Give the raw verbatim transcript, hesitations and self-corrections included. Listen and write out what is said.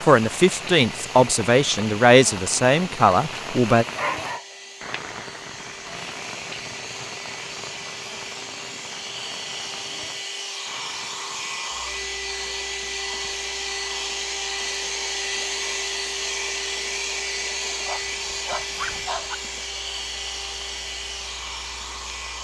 For in the fifteenth observation, the rays of the same colour will but